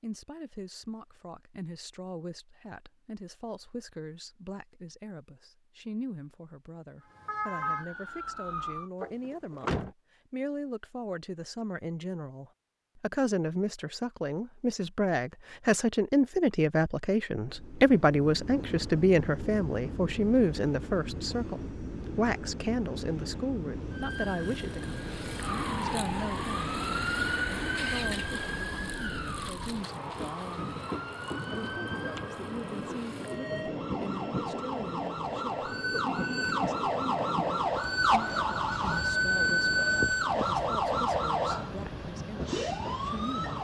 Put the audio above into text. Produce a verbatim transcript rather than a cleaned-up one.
In spite of his smock frock and his straw-wisped hat, and his false whiskers black as Erebus, she knew him for her brother. But I had never fixed on June or any other month, merely looked forward to the summer in general. A cousin of Mister Suckling, Missus Bragg, has such an infinity of applications. Everybody was anxious to be in her family, for she moves in the first circle. Wax candles in the schoolroom. Not that I wish it to come. It has done no harm.